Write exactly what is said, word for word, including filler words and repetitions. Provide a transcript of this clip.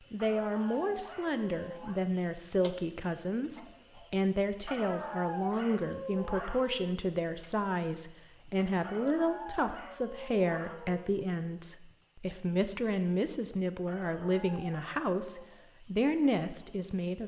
They are more slender than their silky cousins, and their tails are longer in proportion to their size and have little tufts of hair at the ends. If Mister and Missus Nibbler are living in a house, their nest is made of